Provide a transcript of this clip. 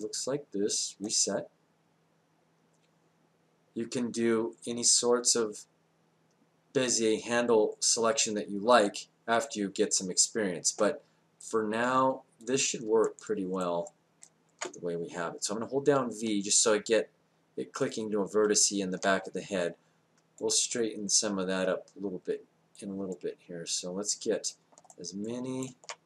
looks like this, reset. You can do any sorts of Bezier handle selection that you like after you get some experience, but for now this should work pretty well the way we have it. So I'm going to hold down V just so I get it clicking to a vertex in the back of the head. We'll straighten some of that up a little bit here. So let's get as many